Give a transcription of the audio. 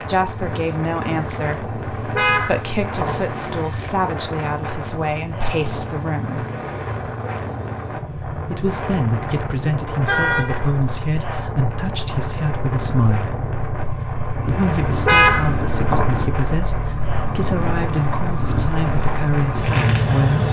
Jasper gave no answer, but kicked a footstool savagely out of his way and paced the room. It was then that Kit presented himself at the pony's head and touched his hat with a smile. When he bestowed half the sixpence he possessed, Kit arrived in course of time at the carrier's house where,